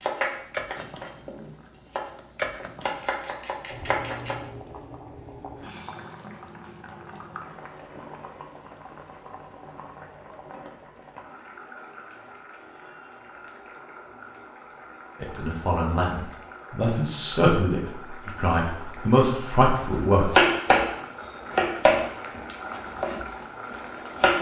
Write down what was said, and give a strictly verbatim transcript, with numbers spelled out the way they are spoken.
In a foreign land. That is certainly, he cried, the most frightful word.